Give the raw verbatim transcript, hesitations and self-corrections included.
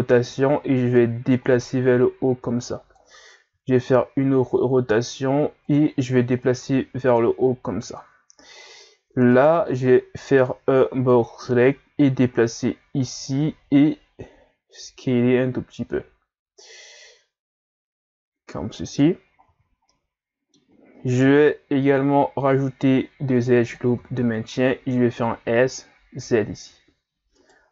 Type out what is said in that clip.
rotation et je vais déplacer vers le haut comme ça. Je vais faire une rotation et je vais déplacer vers le haut comme ça. Là, je vais faire un bord select et déplacer ici et scaler un tout petit peu. Comme ceci. Je vais également rajouter deux edge loops de maintien et je vais faire un S, Z ici.